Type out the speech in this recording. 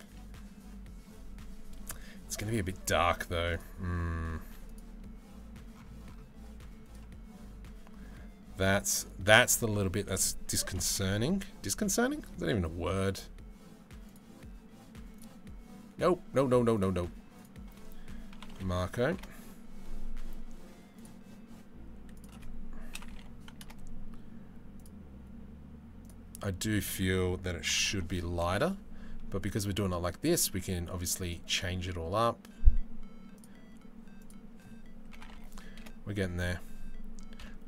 It's going to be a bit dark, though. That's the little bit that's disconcerting. Disconcerting? Is that even a word? Nope. No. Marco. I do feel that it should be lighter, but because we're doing it like this, we can obviously change it all up. We're getting there.